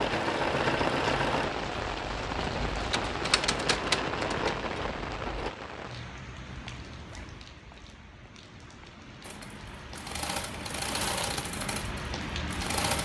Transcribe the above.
(no speech)